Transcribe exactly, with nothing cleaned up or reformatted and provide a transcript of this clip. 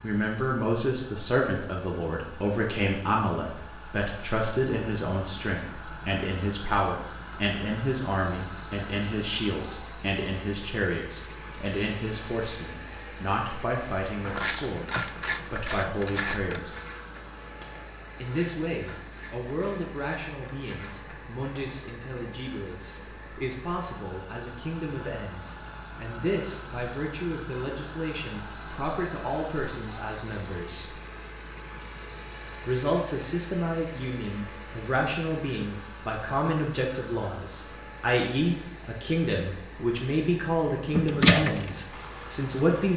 Remember Moses, the servant of the Lord, overcame Amalek, that trusted in his own strength, and in his power, and in his army, and in his shields, and in his chariots, and in his horsemen, not by fighting with the sword, but by holy prayers. In this way, a world of rational beings, mundus intelligibilis, is possible as a kingdom of ends, and this by virtue of the legislation proper to all persons as members. Results a systematic union of rational being by common objective laws, that is, a kingdom which may be called a kingdom of ends, since what these